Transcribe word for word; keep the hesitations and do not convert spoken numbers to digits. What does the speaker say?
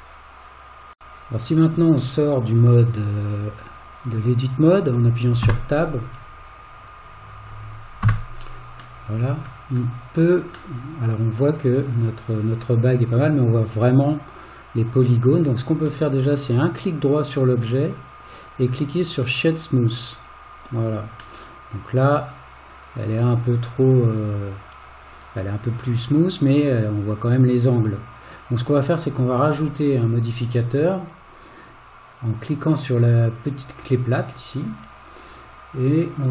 Alors si maintenant on sort du mode euh, de l'edit mode en appuyant sur Tab, voilà, on peut, alors on voit que notre, notre bague est pas mal, mais on voit vraiment les polygones. Donc ce qu'on peut faire déjà, c'est un clic droit sur l'objet et cliquer sur Shade Smooth. Voilà. Donc là, elle est un peu trop, euh, elle est un peu plus smooth, mais euh, on voit quand même les angles. Donc ce qu'on va faire, c'est qu'on va rajouter un modificateur en cliquant sur la petite clé plate ici, et on